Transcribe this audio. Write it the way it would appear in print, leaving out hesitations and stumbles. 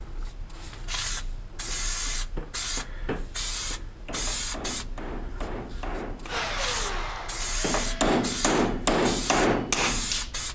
(no speech)